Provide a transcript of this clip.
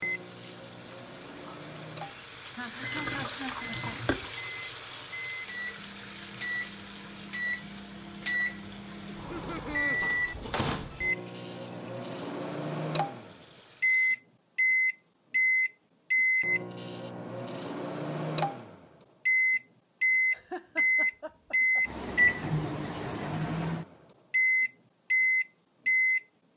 (no speech)